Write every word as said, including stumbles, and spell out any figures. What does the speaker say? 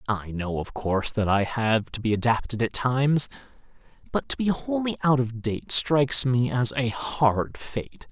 I know, of course, that I have to be adapted at times, but to be wholly out of date strikes me as a hard fate.